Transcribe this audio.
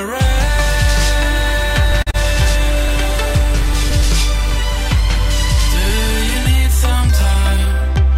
(no speech)